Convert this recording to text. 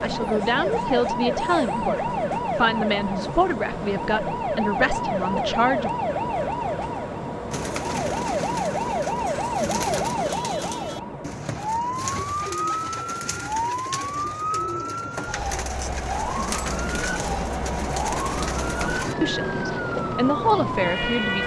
I shall go down the hill to the Italian quarter, find the man whose photograph we have got, and arrest him on the charge of... $2. And the whole affair appeared to be